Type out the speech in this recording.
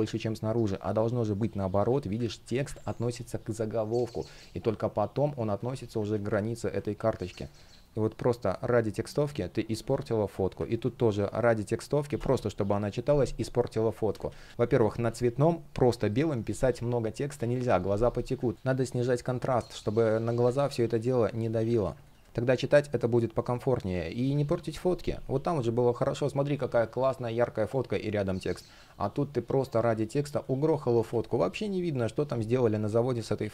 больше, чем снаружи, а должно же быть наоборот. Видишь, текст относится к заголовку, и только потом он относится уже к границе этой карточки. И вот просто ради текстовки ты испортила фотку. И тут тоже ради текстовки, просто чтобы она читалась, испортила фотку. Во-первых, на цветном, просто белым писать много текста нельзя, глаза потекут. Надо снижать контраст, чтобы на глаза все это дело не давило. Тогда читать это будет покомфортнее и не портить фотки. Вот там уже было хорошо, смотри, какая классная яркая фотка и рядом текст. А тут ты просто ради текста угрохала фотку. Вообще не видно, что там сделали на заводе с этой